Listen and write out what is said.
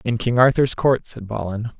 "In King Arthur's court," said Balin.